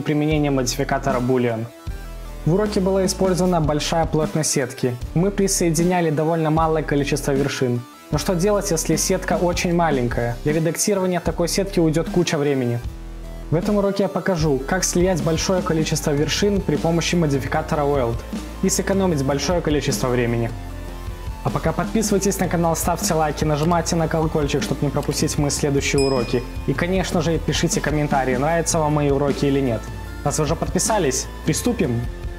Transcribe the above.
применения модификатора Boolean. В уроке была использована большая плотность сетки. Мы присоединяли довольно малое количество вершин. Но что делать, если сетка очень маленькая? Для редактирования такой сетки уйдет куча времени. В этом уроке я покажу, как слиять большое количество вершин при помощи модификатора Weld и сэкономить большое количество времени. А пока подписывайтесь на канал, ставьте лайки, нажимайте на колокольчик, чтобы не пропустить мои следующие уроки. И, конечно же, пишите комментарии, нравятся вам мои уроки или нет. Раз вы уже подписались, приступим!